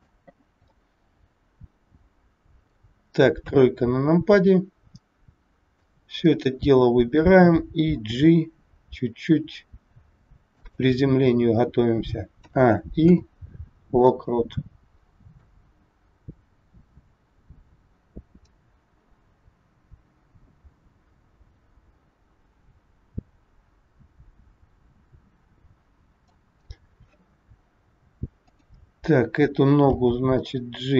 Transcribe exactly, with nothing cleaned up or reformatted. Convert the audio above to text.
Так, тройка на нампаде. Все это дело выбираем и G чуть-чуть к приземлению готовимся. А, и локрот. Так, эту ногу, значит, G